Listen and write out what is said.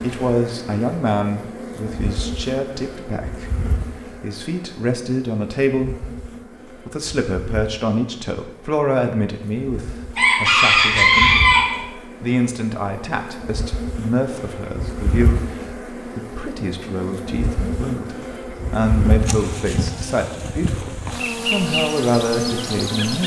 It was a young man with his chair tipped back. His feet rested on a table with a slipper perched on each toe. Flora admitted me with a sassy welcome. The instant I tapped this mirth of hers revealed the prettiest row of teeth in the world, and made the whole face decidedly beautiful. Somehow or other it became